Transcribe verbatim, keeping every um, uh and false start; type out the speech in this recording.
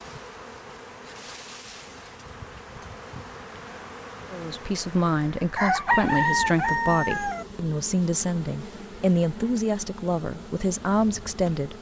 His peace of mind, and consequently his strength of body, was seen descending, and the enthusiastic lover, with his arms extended,